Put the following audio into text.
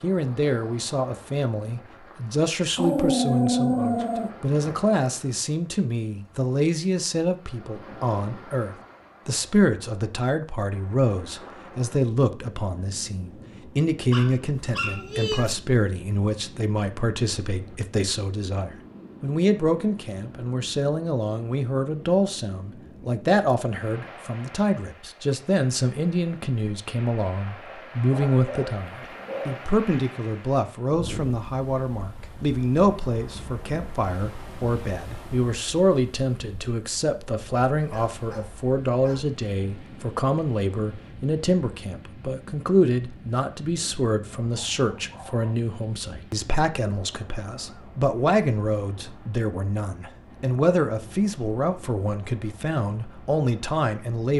Here and there we saw a family industriously pursuing some object, but as a class they seemed to me the laziest set of people on earth. The spirits of the tired party rose as they looked upon this scene, indicating a contentment and prosperity in which they might participate if they so desired. When we had broken camp and were sailing along, we heard a dull sound, like that often heard from the tide rips. Just then some Indian canoes came along, moving with the tide. A perpendicular bluff rose from the high water mark, leaving no place for campfire or bed. We were sorely tempted to accept the flattering offer of $4 a day for common labor in a timber camp, but concluded not to be swerved from the search for a new home site. These pack animals could pass, but wagon roads there were none, and whether a feasible route for one could be found, only time and labor